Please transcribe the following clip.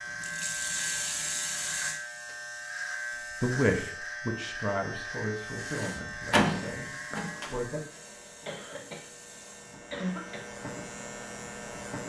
The wish which strives for its fulfillment, let's say. What is that?